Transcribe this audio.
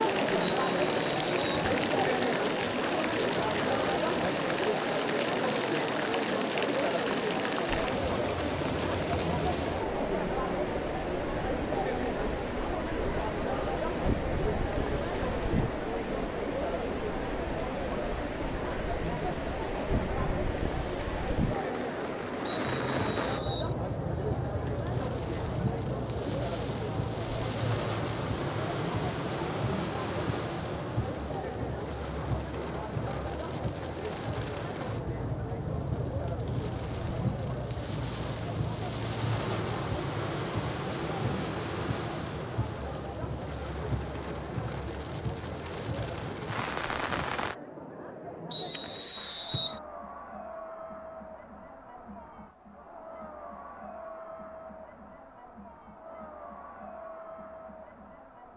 (no speech)